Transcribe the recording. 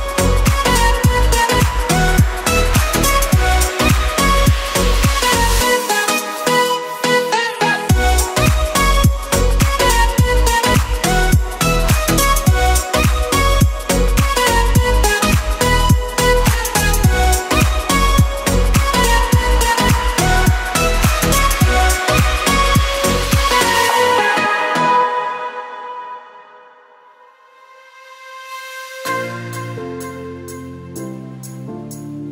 (no speech)